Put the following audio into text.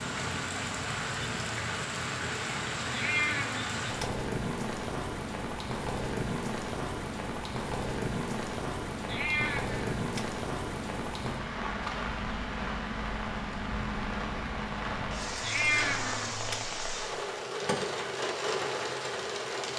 (no speech)